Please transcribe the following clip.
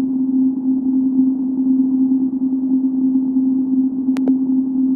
(no speech)